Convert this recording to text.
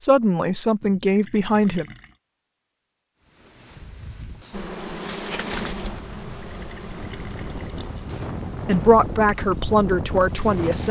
Suddenly something gave behind him. And brought back her plunder to our 20th